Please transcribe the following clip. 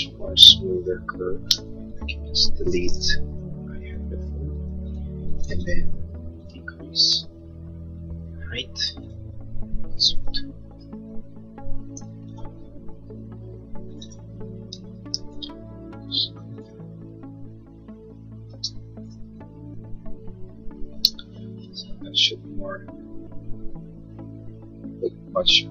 much more smoother curve. I can just delete what I had before, and then decrease height. So that should look much